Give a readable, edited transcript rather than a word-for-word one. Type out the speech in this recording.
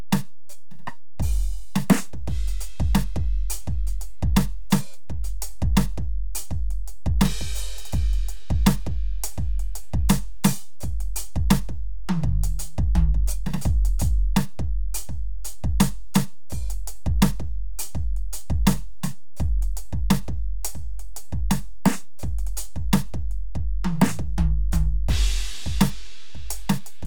(no speech)